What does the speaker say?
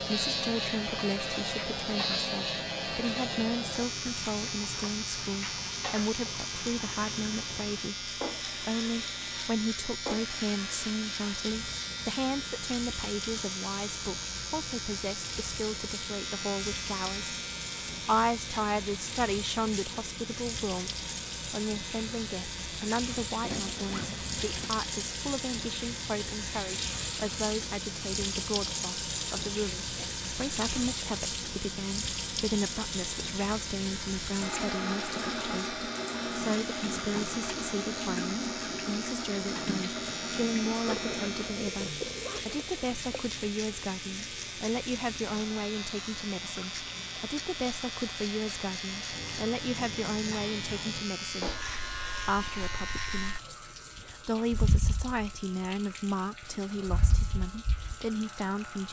Mrs. Joe trembled lest he should betray himself, but he had man's self-control in a stern school, and would have got through the hard moment bravely, only when he took both hands, saying heartily, the hands that turn the pages of wise books also possessed the skill to decorate the hall with flowers. Eyes tired with study shone with hospitable warmth on the assembling guests, and under the white muslins the heart was full of ambition, hope, and courage of those agitating the broadcloth of the ruling sex. "Brace up and let's have it," he began, with an abruptness which roused Anne from her brown study most effectually. So the conspiracy succeeded finally, and Mrs. Joe went home, feeling more like a traitor than ever. "I did the best I could for you as guardian, and let you have your own way in taking to medicine. After a public dinner. Dolly was a society man of mark till he lost his money. Then he found from